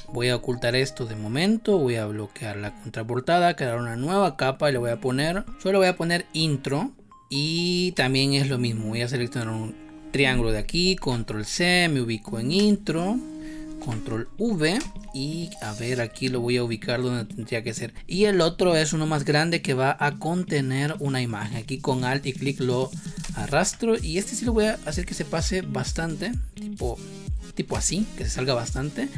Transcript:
Voy a ocultar esto de momento, voy a bloquear la contraportada, crear una nueva capa y le voy a poner, solo voy a poner intro. Y también es lo mismo, voy a seleccionar un triángulo de aquí, control C, me ubico en intro, control V y a ver, aquí lo voy a ubicar donde tendría que ser. Y el otro es uno más grande que va a contener una imagen. Aquí con alt y clic lo arrastro y este sí lo voy a hacer que se pase bastante, tipo así, que se salga bastante.